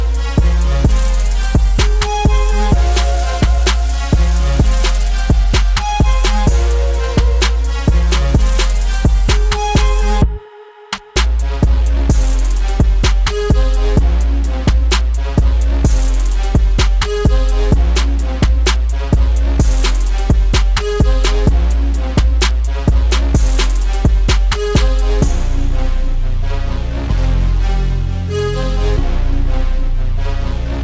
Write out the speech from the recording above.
(no speech)